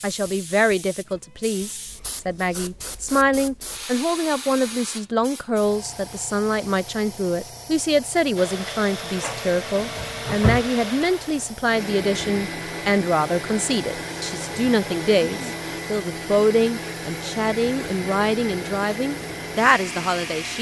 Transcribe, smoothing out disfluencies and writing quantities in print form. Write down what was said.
"I shall be very difficult to please," said Maggie, smiling and holding up one of Lucy's long curls that the sunlight might shine through it. Lucy had said he was inclined to be satirical, and Maggie had mentally supplied the addition, "and rather conceited." She's do-nothing days, filled with boating and chatting and riding and driving. That is the holiday she